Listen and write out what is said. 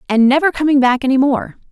and never coming back anymore.